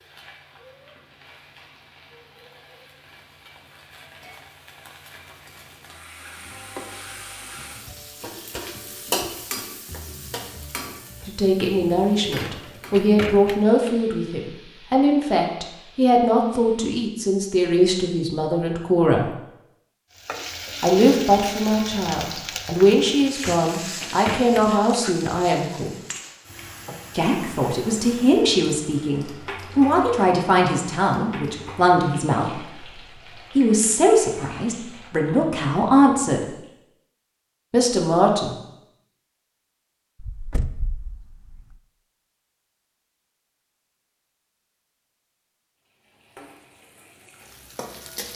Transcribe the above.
To take any nourishment, for he had brought no food with him, and in fact he had not thought to eat since the arrest of his mother at Korah. I live but for my child, and when she is gone, I care not how soon I am called. Jack thought it was to him she was speaking, and while he tried to find his tongue, which clung to his mouth, he was so surprised, Brindle Cow answered, Mr. Martin.